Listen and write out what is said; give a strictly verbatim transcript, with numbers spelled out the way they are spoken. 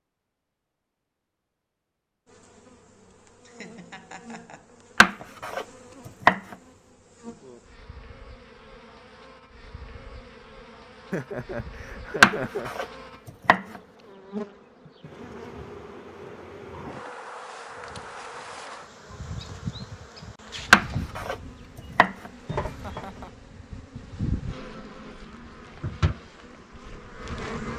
(no speech)